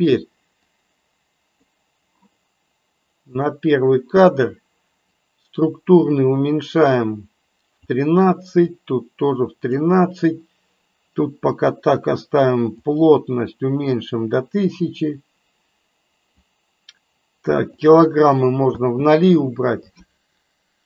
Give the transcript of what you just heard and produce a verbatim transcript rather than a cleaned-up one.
теперь на первый кадр структурный уменьшаем в тринадцать, тут тоже в тринадцать. Тут пока так оставим, плотность уменьшим до тысячи. Так, килограммы можно в ноли убрать.